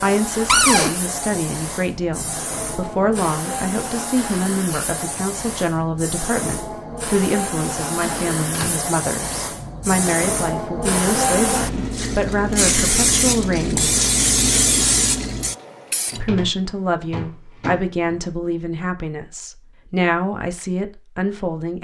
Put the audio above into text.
I insist on his studying a great deal. Before long, I hope to see him a member of the Council General of the Department, through the influence of my family and his mother's. My married life will be no slavery, but rather a perpetual reign. Permission to love you. I began to believe in happiness. Now I see it unfolding